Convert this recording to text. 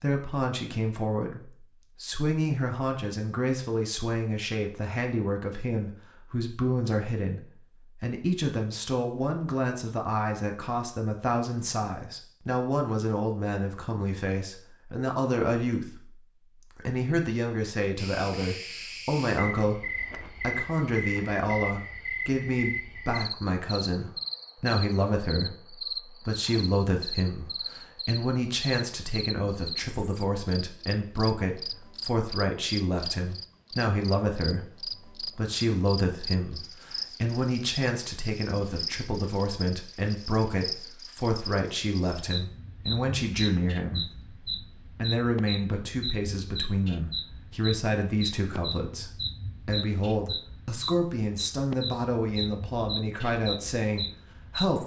Thereupon she came forward, swinging her haunches and gracefully swaying a shape the handiwork of him whose boons are hidden, and each of them stole one glance of the eyes that cost them 1,000 sighs. Now one was an old man of comely face, and the other a youth. And he heard the younger say to the elder, "O my uncle, I conjure thee by Allah, give me back my cousin. Now he loveth her, but she loatheth him." And when he chanced to take an oath of triple divorcement, and broke it, forthright she left him. Now he loveth her, but she loatheth him. And when he chanced to take an oath of triple divorcement, and broke it, forthright she left him. And when she drew near him, and there remained but 2 paces between them, he recited these 2 couplets. And behold, a scorpion stung the Badawi in the palm, and he cried out, saying, "Help!